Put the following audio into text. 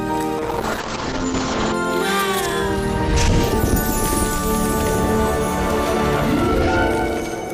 (no speech)